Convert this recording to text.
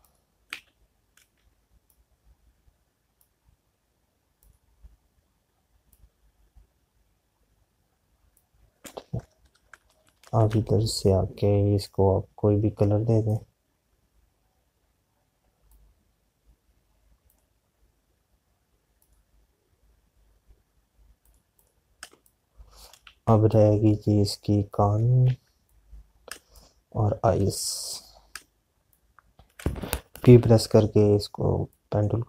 आप इधर से आके इसको आप कोई भी कलर दे दें। अब रहेगी कि इसकी कान और आइस। पी प्रेस करके इसको पेन टूल